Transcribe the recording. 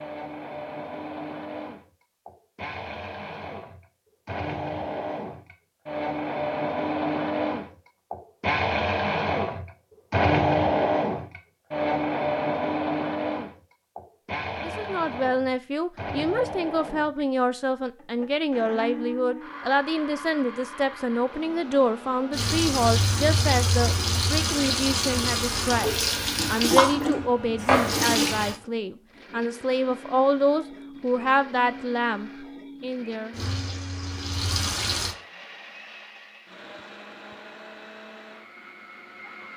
Not well, nephew. You must think of helping yourself and getting your livelihood. Aladdin descended the steps and opening the door found the 3 halls just as the freaking magician had described. I'm ready to obey thee as thy slave, and the slave of all those who have that lamp in their...